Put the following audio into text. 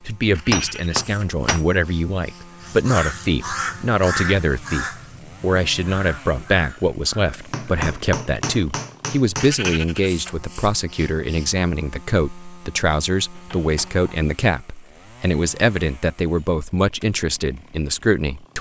to be a beast and a scoundrel and whatever you like, but not a thief, not altogether a thief. Or I should not have brought back what was left, but have kept that too." He was busily engaged with the prosecutor in examining the coat, the trousers, the waistcoat, and the cap, and it was evident that they were both much interested in the scrutiny.